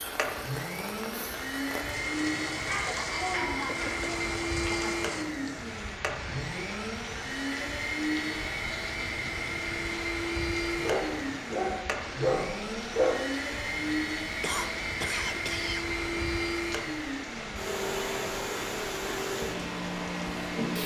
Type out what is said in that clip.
(no speech)